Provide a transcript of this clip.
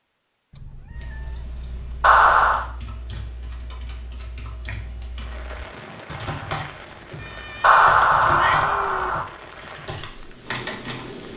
(no speech)